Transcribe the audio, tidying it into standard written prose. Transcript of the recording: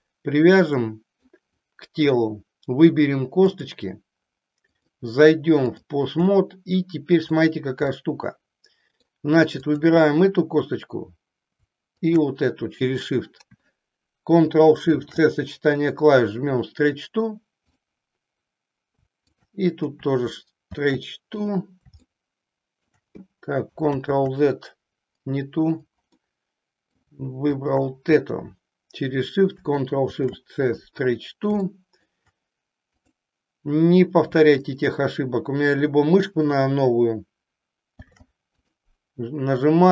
Привяжем к телу, выберем косточки, зайдем в постмод и теперь смотрите, какая штука. Значит, выбираем эту косточку и вот эту через Shift. Ctrl-Shift-C сочетание клавиш, жмем Stretch to. И тут тоже Stretch to. Так, Ctrl-Z не ту. Выбрал вот эту. Через Shift, Ctrl-Shift-C, Stretch to. Не повторяйте тех ошибок. У меня либо мышку на новую нажимаю.